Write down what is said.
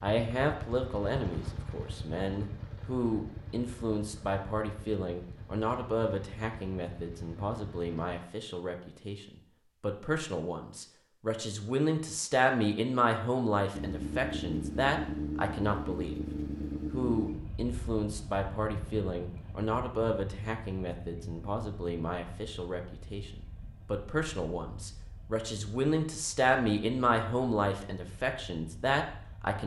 I have political enemies, of course, men who, influenced by party feeling, are not above attacking methods and possibly my official reputation, but personal ones, wretches willing to stab me in my home life and affections, that I cannot believe, who, influenced by party feeling, are not above attacking methods and possibly my official reputation, but personal ones, wretches willing to stab me in my home life and affections, that